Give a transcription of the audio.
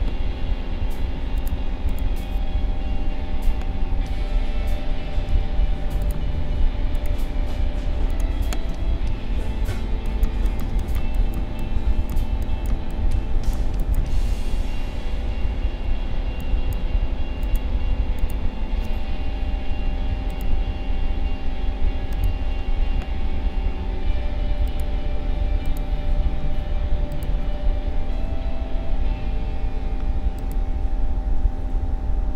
(no speech)